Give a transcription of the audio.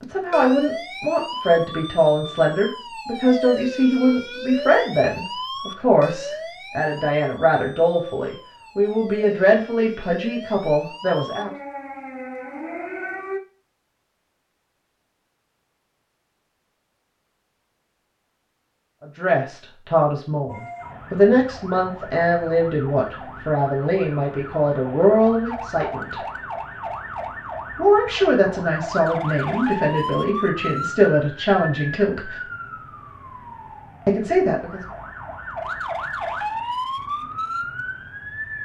Somehow I wouldn't want Fred to be tall and slender, because don't you see he wouldn't be Fred then? Of course," added Diana rather dolefully, "we will be a dreadfully pudgy couple." That was apt. Addressed Thomas More. For the next month Anne lived in what, for Avonlea, might be called a whirl of excitement. "Oh, I'm sure that's a nice solid name," defended Billy, her chin still at a challenging tilt. "I can say that because